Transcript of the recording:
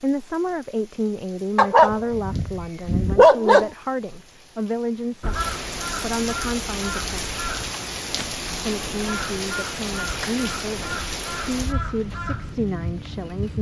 In the summer of 1880, my father left London and went to live at Harding, a village in Sussex, but on the confines of Kent. When it came to the payment of any service, he received 69 shillings